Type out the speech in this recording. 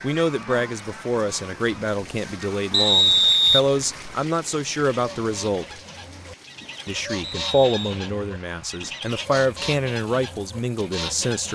We know that Bragg is before us and a great battle can't be delayed long. Fellows, I'm not so sure about the result. The shriek and fall among the northern masses, and the fire of cannon and rifles mingled in a sinister